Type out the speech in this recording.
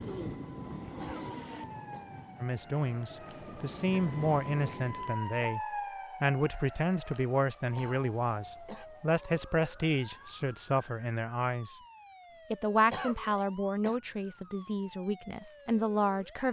Her misdoings to seem more innocent than they, and would pretend to be worse than he really was, lest his prestige should suffer in their eyes. Yet the waxen pallor bore no trace of disease or weakness, and the large, curved